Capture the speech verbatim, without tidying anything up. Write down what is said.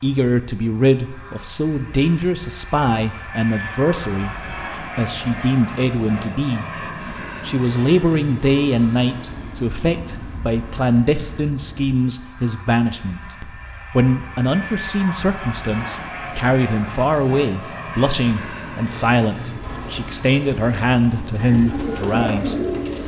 eager to be rid of so dangerous a spy and adversary as she deemed Edwin to be, she was labouring day and night to effect by clandestine schemes his banishment, when an unforeseen circumstance carried him far away. Blushing and silent, she extended her hand to him to rise.